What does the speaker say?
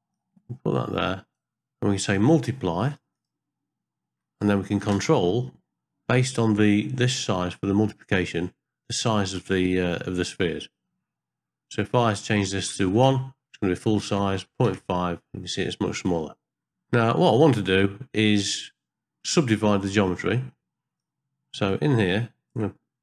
Put that there, and we can say multiply, and then we can control based on this size for the multiplication, the size of the spheres. So if I change this to 1, it's going to be full size. 0.5, you can see it's much smaller. Now what I want to do is subdivide the geometry. So in here, I'm going to